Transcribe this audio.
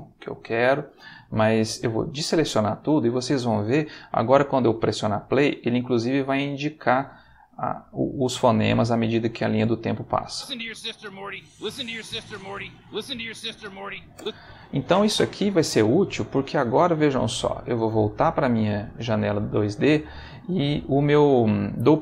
que eu quero, mas eu vou desselecionar tudo e vocês vão ver, agora quando eu pressionar play, ele inclusive vai indicar os fonemas à medida que a linha do tempo passa. Então isso aqui vai ser útil porque agora, vejam só, eu vou voltar para a minha janela 2D e o meu